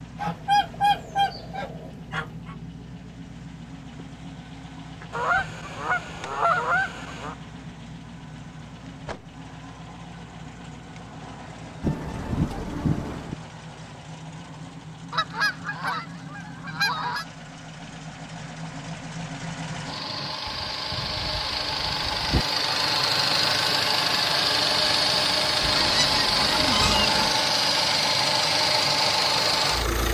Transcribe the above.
(no speech)